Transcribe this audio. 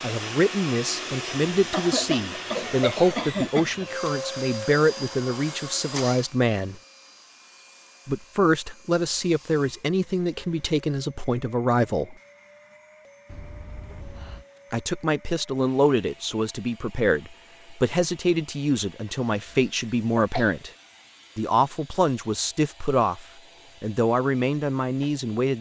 I have written this and committed it to the sea, in the hope that the ocean currents may bear it within the reach of civilized man. But first, let us see if there is anything that can be taken as a point of arrival. I took my pistol and loaded it so as to be prepared, but hesitated to use it until my fate should be more apparent. The awful plunge was stiff put off, and though I remained on my knees and waited